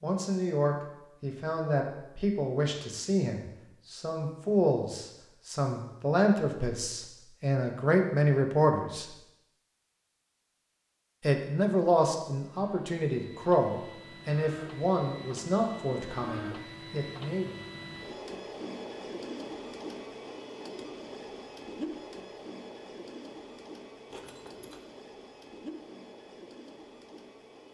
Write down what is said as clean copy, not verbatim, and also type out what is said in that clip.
Once in New York, he found that people wished to see him. Some fools, some philanthropists, and a great many reporters. It never lost an opportunity to crow, and if one was not forthcoming, it made one.